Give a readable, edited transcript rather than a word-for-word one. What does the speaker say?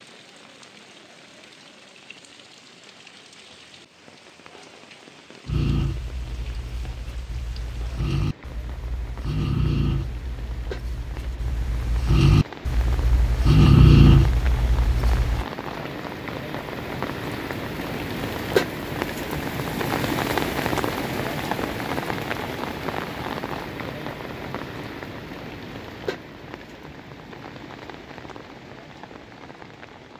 (no speech)